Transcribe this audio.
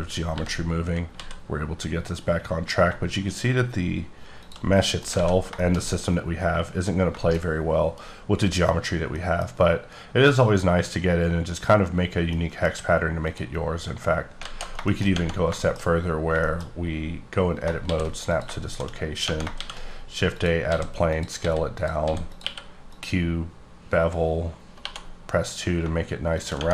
geometry moving, we're able to get this back on track. But you can see that the mesh itself and the system that we have isn't going to play very well with the geometry that we have. But it is always nice to get in and just kind of make a unique hex pattern to make it yours. In fact, we could even go a step further where we go in edit mode, snap to this location, Shift A, add a plane, scale it down, Q, bevel, press 2 to make it nice and round.